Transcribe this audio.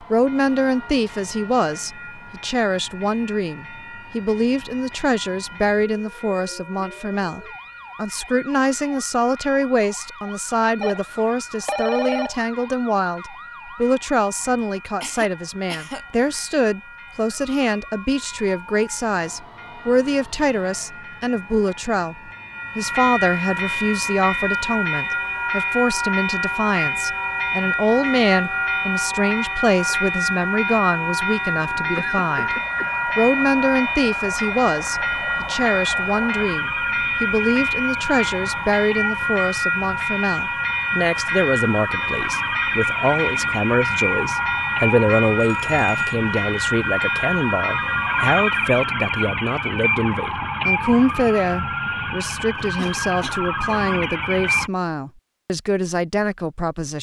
Roadmender and thief as he was, he cherished one dream. He believed in the treasures buried in the forest of Montfermeil. On scrutinizing the solitary waste on the side where the forest is thoroughly entangled and wild, Boulatruelle suddenly caught sight of his man. There stood, close at hand, a beech tree of great size, worthy of Tityrus and of Boulatruelle. His father had refused the offered atonement, had forced him into defiance, and an old man in a strange place with his memory gone was weak enough to be defied. Roadmender and thief as he was, he cherished one dream. He believed in the treasures buried in the forest of Montfermeil. Next, there was the marketplace, with all its clamorous joys, and when the runaway calf came down the street like a cannonball, Harold felt that he had not lived in vain. And Combeferre restricted himself to replying with a grave smile, as good as identical proposition.